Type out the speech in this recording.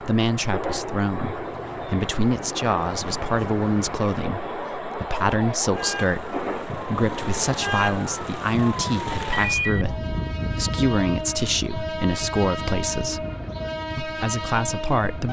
The man-trap was thrown, and between its jaws was part of a woman's clothing, a patterned silk skirt, gripped with such violence that the iron teeth had passed through it, skewering its tissue in a score of places. As a class apart, the